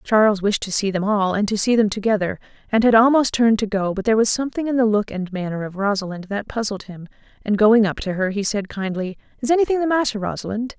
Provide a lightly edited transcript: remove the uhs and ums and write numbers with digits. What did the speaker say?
Charles wished to see them all, and to see them together, and had almost turned to go, but there was something in the look and manner of Rosalind that puzzled him, and going up to her, he said kindly, "Is anything the matter, Rosalind?"